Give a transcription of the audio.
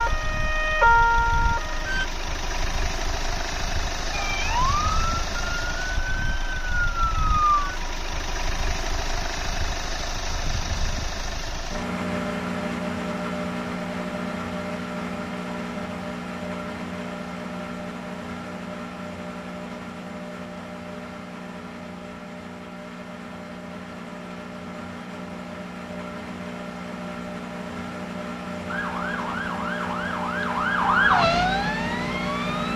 (no speech)